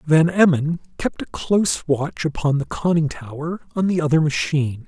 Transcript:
Van Emmen kept a close watch upon the conning tower on the other machine.